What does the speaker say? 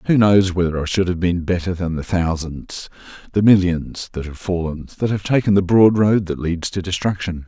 Who knows whether I should have been better than the thousands, the millions that have fallen, that have taken the broad road that leads to destruction?